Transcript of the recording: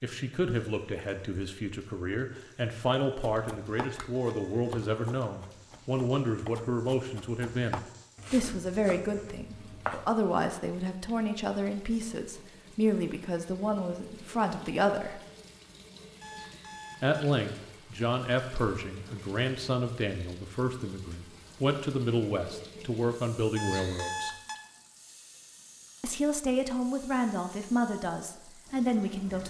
if she could have looked ahead to his future career and final part in the greatest war the world has ever known, one wonders what her emotions would have been. This was a very good thing. Otherwise they would have torn each other in pieces, merely because the one was in front of the other. At length, John F. Pershing, a grandson of Daniel, the first immigrant, went to the Middle West to work on building railroads. He'll stay at home with Randolph if Mother does, and then we can go to